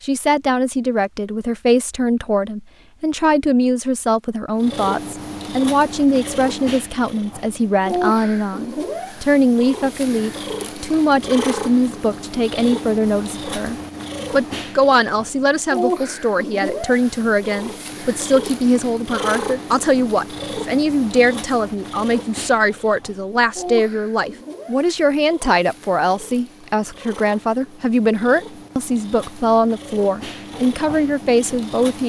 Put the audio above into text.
She sat down as he directed, with her face turned toward him, and tried to amuse herself with her own thoughts, and watching the expression of his countenance as he read on and on, turning leaf after leaf, too much interested in his book to take any further notice of her. "But go on, Elsie, let us have the full story," he added, turning to her again, but still keeping his hold upon Arthur. "I'll tell you what, if any of you dare to tell of me, I'll make you sorry for it to the last day of your life." "What is your hand tied up for, Elsie?" asked her grandfather. "Have you been hurt?" Elsie's book fell on the floor, and covering her face with both hands,